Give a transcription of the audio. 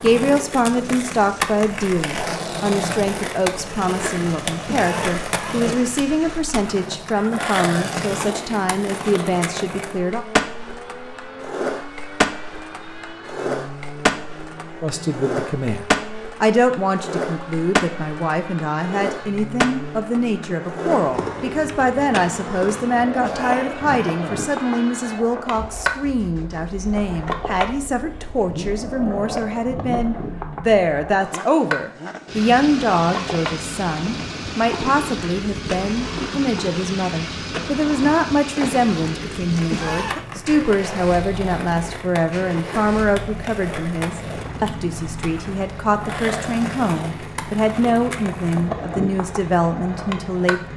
Gabriel Spawn had been stalked by a dealer on the strength of Oak's promising-looking character, who was receiving a percentage from the farmer till such time as the advance should be cleared off. Trusted with the command. I don't want you to conclude that my wife and I had anything of the nature of a quarrel, because by then I suppose the man got tired of hiding, for suddenly Mrs. Wilcox screamed out his name. Had he suffered tortures of remorse, or had it been, "There, that's over"? The young dog, George's son, might possibly have been the image of his mother, for there was not much resemblance between him and George. Stupors, however, do not last forever, and Farmer Oak recovered from his. Left Ducie Street, he had caught the first train home, but had no inkling of the newest development until late